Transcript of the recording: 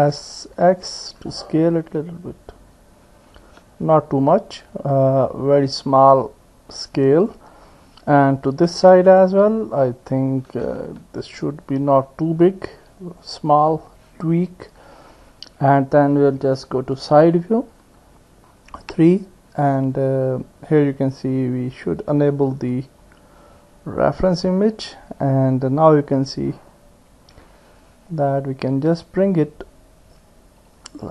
as X to scale it a little bit, not too much, very small scale, and to this side as well. I think this should be not too big, small tweak, and then we'll just go to side view 3, and here you can see we should enable the reference image, and now you can see that we can just bring it